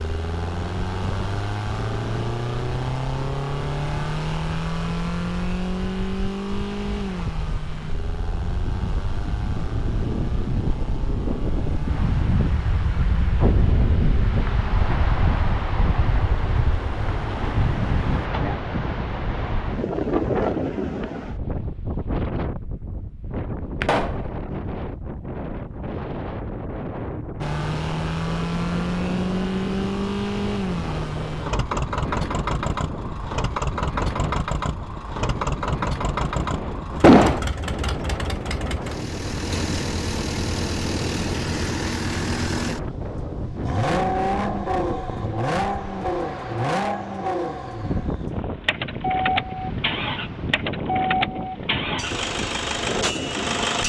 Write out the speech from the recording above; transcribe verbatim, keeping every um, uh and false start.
(no speech)